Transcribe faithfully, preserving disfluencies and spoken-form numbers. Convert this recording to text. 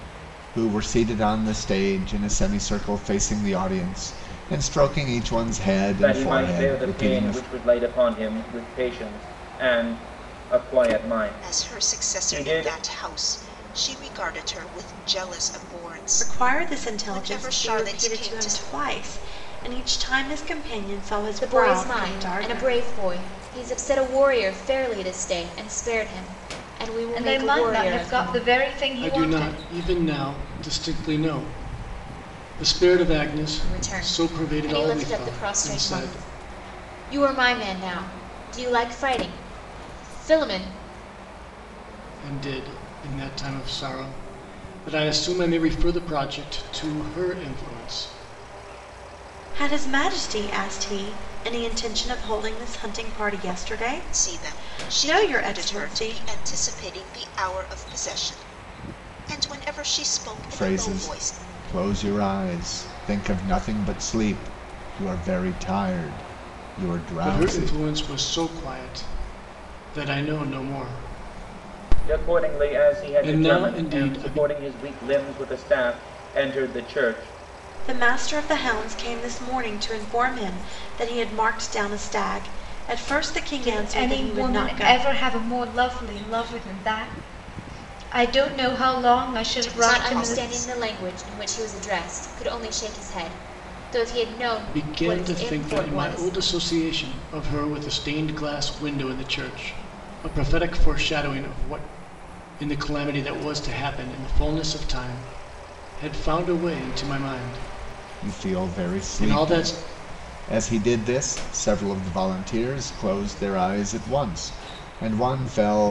who were seated on the stage in a semicircle facing the audience, and stroking each one's head that and forehead, he might bear the pain which was laid upon him with patience and a quiet mind. As her successor in that house, she regarded her with jealous abhorrence. Required this intelligence, he repeated to him twice, and each time his companion saw his brow. The boy is mine, and a brave boy. He's have set a warrior fairly this day, and spared him, and we will and make a warrior. And they might not have got the very thing he I wanted. I do not, even now, distinctly know. The spirit of Agnes so pervaded all we thought and said. You are my man now. Do you like fighting? Philemon. And did, in that time of sorrow, but I assume I may refer the project to her influence. Had His Majesty, asked he, any intention of holding this hunting party yesterday? See them. She no, Your Excellency. Anticipating the hour of possession. And whenever she spoke in Phrases. a low voice. Close your eyes. Think of nothing but sleep. You are very tired. You are drowsy. But her influence was so quiet that I know no more. Accordingly, as he had and determined, now, indeed, and supporting his weak limbs with a staff, entered the church. The master of the hounds came this morning to inform him that he had marked down a stag. At first the king answered that he would not go. Did any woman ever have a more lovely lover than that? I don't know how long I should have rocked him. Not understanding the language in which he was addressed, could only shake his head, though if he had known Began what to think that in my old association of her with the stained glass window in the church, a prophetic foreshadowing of what in the calamity that was to happen in the fullness of time, had found a way into my mind. You feel very sleepy. And all that's As he did this, several of the volunteers closed their eyes at once, and one fell